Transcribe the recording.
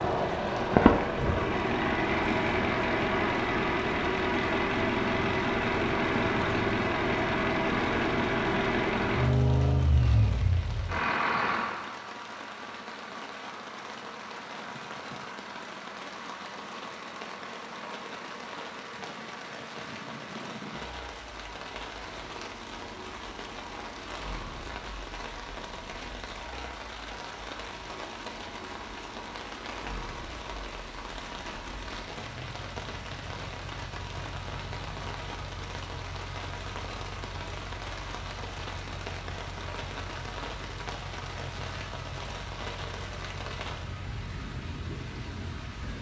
(no speech)